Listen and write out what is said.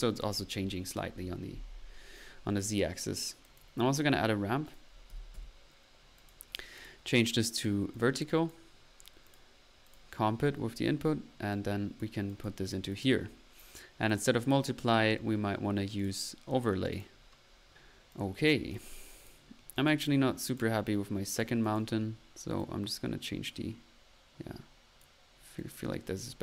So it's also changing slightly on the z-axis. I'm also going to add a ramp. Change this to vertical. Comp it with the input, and then we can put this into here. And instead of multiply, we might want to use overlay. Okay. I'm actually not super happy with my second mountain, so I'm just going to change the, I feel like this is better.